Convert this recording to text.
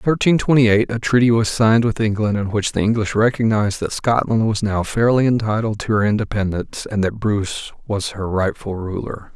1328, a treaty was signed with England in which the English recognized that Scotland was now fairly entitled to her independence and that Bruce was her rightful ruler.